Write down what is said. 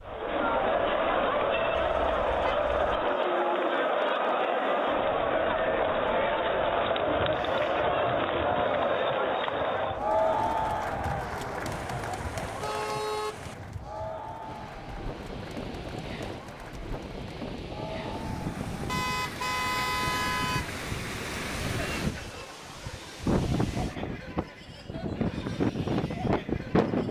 (no speech)